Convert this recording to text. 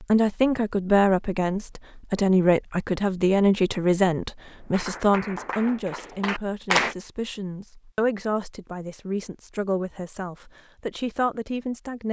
and I think I could bear up against, at any rate I could have the energy to resent, Mrs. Thornton's unjust, impertinent suspicions. So exhausted by this recent struggle with herself that she thought that even stagnation